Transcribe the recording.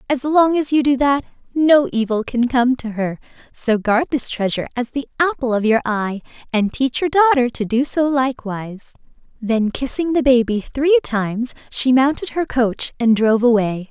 As long as you do that, no evil can come to her. So guard this treasure as the apple of your eye, and teach your daughter to do so likewise." Then, kissing the baby 3 times, she mounted her coach and drove away.